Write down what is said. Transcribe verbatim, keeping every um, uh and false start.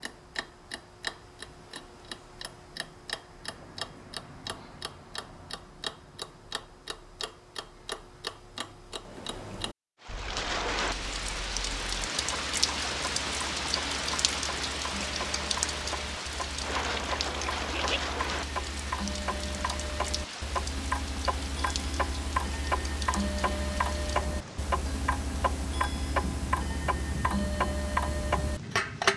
(no speech)